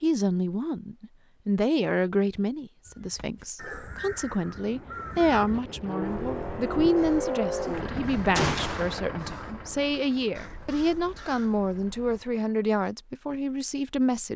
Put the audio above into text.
"He is only one, and they are a great many," said the Sphinx. "Consequently they are much more important." The Queen then suggested that he be banished for a certain time, say a year; but he had not gone more than 200 or 300 yards before he received a message